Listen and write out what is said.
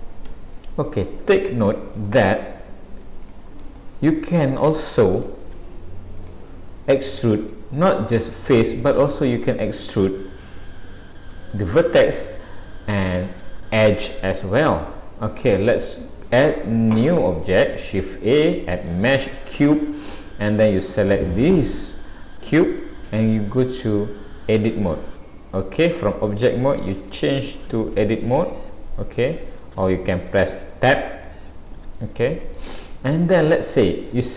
Okay, take note that you can also extrude not just face, but also you can extrude the vertex and edge as well. Okay, let's add new object, Shift A, add mesh cube, and then you select this cube and you go to edit mode. Okay, from object mode you change to edit mode. Okay, or you can press tab. Okay, and then let's say you